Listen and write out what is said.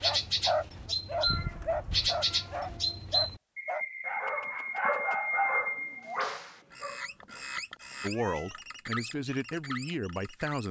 the world and is visited every year by thousands